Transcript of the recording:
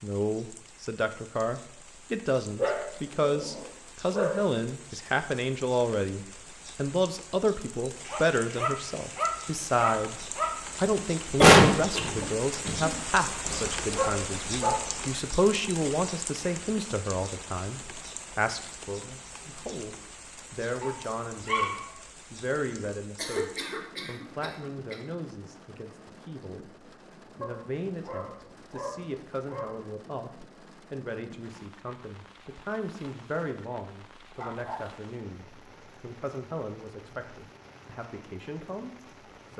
No, said Dr. Carr. It doesn't, because Cousin Helen is half an angel already, and loves other people better than herself. Besides, I don't think any of the rest of the girls can have half such good times as we. Do you suppose she will want us to say hymns to her all the time? Asked Clover. Behold, there were John and Bill, very red in the face, from flattening their noses against the keyhole, in a vain attempt to see if Cousin Helen were up and ready to receive company. The time seemed very long till the next afternoon, when Cousin Helen was expected. Have vacation come?